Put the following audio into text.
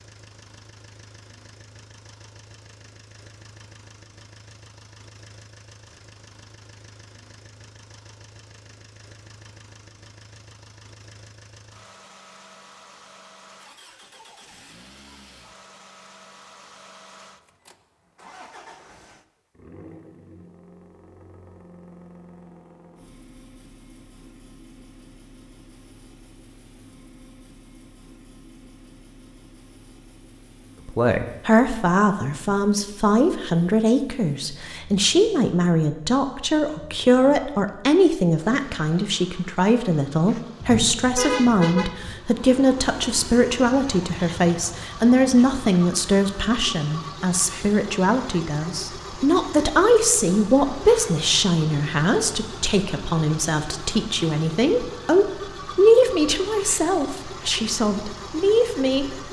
Play. Her father farms 500 acres, and she might marry a doctor or curate or anything of that kind if she contrived a little. Her stress of mind had given a touch of spirituality to her face, and there is nothing that stirs passion as spirituality does. Not that I see what business Shiner has to take upon himself to teach you anything. Oh, leave me to myself, she sobbed. Leave me.